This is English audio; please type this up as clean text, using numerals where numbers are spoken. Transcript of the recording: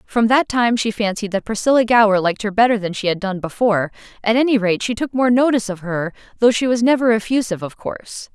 From that time she fancied that Priscilla Gower liked her better than she had done before. At any rate, she took more notice of her, though she was never effusive, of course.